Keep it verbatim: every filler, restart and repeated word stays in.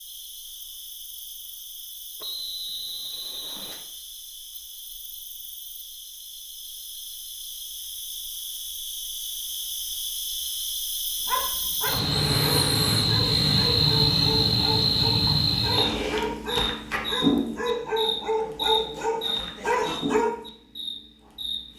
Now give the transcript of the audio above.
(no speech)